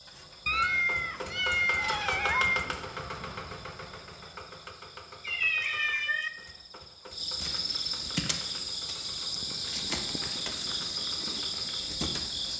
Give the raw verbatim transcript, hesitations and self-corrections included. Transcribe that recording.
(no speech)